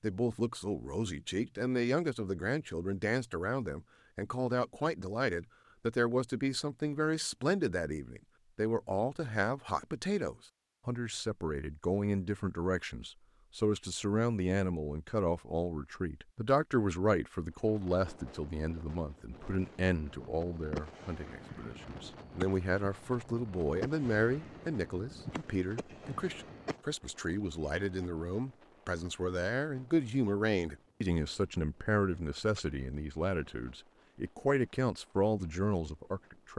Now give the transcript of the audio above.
They both looked so rosy-cheeked, and the youngest of the grandchildren danced around them and called out, quite delighted, that there was to be something very splendid that evening. They were all to have hot potatoes. Hunters separated, going in different directions, so as to surround the animal and cut off all retreat. The doctor was right, for the cold lasted till the end of the month and put an end to all their hunting expeditions. And then we had our first little boy, and then Mary and Nicholas and Peter and Christian. The Christmas tree was lighted in the room, presents were there, and good humor reigned. Eating is such an imperative necessity in these latitudes, it quite accounts for all the journals of Arctic travel.